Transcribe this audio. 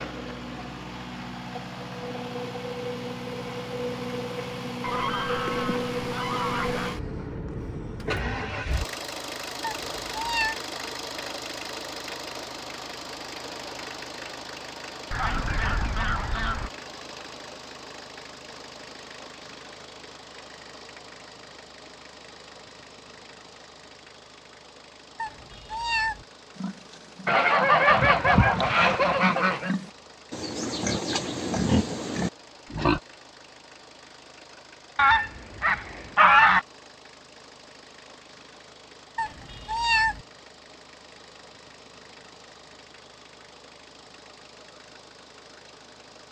(no speech)